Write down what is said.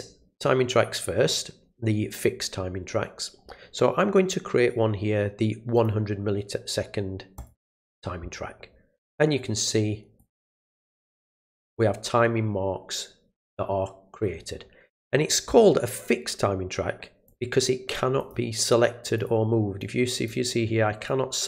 timing tracks first, the fixed timing tracks. So I'm going to create one here, the 100 millisecond timing track. And you can see we have timing marks that are created. And it's called a fixed timing track because it cannot be selected or moved. If you see here, I cannot